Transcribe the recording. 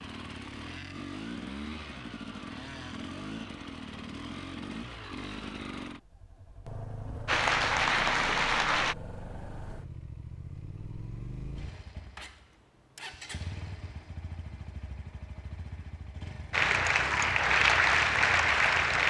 (no speech)